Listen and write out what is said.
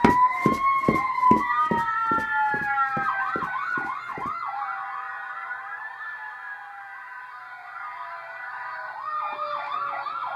(no speech)